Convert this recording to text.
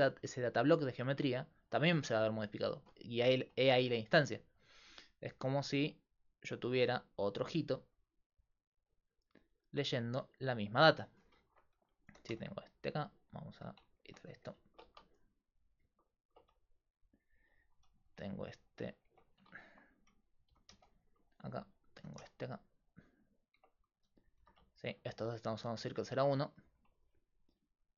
datablock de geometría también se va a ver modificado. Y ahí la instancia. Es como si yo tuviera otro ojito leyendo la misma data. Si tengo este acá, vamos a quitar esto. Tengo este acá, tengo este acá. Sí, estos dos estamos usando Circle 01.